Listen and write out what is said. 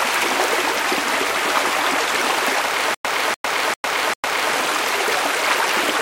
(no speech)